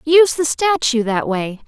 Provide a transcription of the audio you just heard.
Use the statue that way.